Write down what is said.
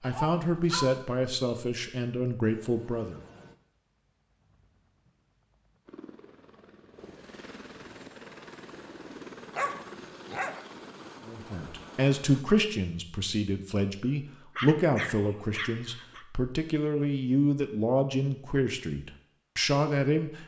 I found her beset by a selfish and ungrateful brother. As to Christians, proceeded Fledgeby, look out, fellow Christians, particularly you that lodge in Queer Street. Shot at him,